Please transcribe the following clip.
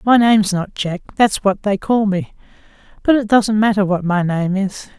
My name's not Jack, that's what they call me. But it doesn't matter what my name is.